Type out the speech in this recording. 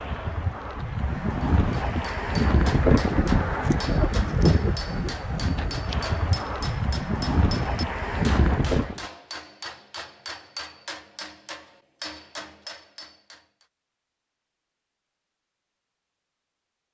(no speech)